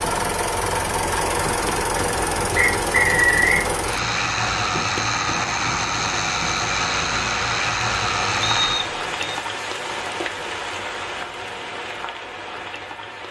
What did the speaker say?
(no speech)